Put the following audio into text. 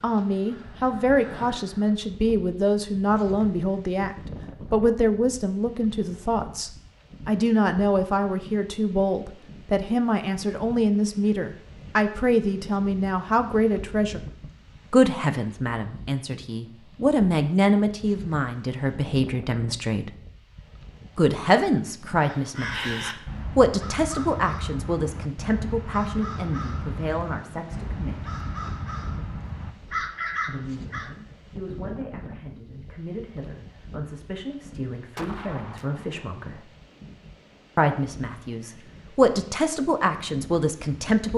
Ah me, how very cautious men should be with those who not alone behold the act, but with their wisdom look into the thoughts. I do not know if I were here too bold, that him I answered only in this metre. I pray thee tell me now how great a treasure. Good heavens, madam, answered he, what a magnanimity of mind did her behaviour demonstrate. Good heavens, cried Miss Matthews, what detestable actions will this contemptible passion of envy prevail in our sex to commit? In the meantime, he was one day apprehended and committed hither on suspicion of stealing 3 herrings from a fishmonger. Cried Miss Matthews, what detestable actions will this contemptible